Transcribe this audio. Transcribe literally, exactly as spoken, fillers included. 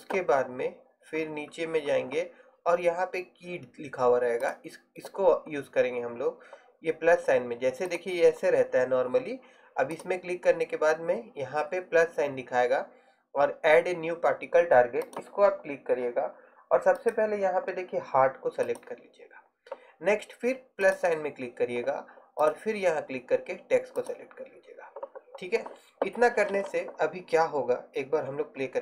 उसके बाद में फिर नीचे में जाएंगे और यहाँ पे की लिखा हुआ रहेगा, इस इसको यूज़ करेंगे हम लोग। ये प्लस साइन में जैसे देखिए ये ऐसे रहता है नॉर्मली। अब इसमें क्लिक करने के बाद में यहाँ पे प्लस साइन दिखाएगा और add a new particle target, इसको आप क्लिक करिएगा और सबसे पहले यहाँ पे देखिए हार्ट को सेलेक्ट कर लीजिएगा। नेक्स्ट फिर प्लस साइन में क्लिक करिएगा और फिर यहाँ क्लिक करके टेक्स्ट को सेलेक्ट कर लीजिएगा। ठीक है, इतना करने से अभी क्या होगा एक बार हम लोग प्ले कर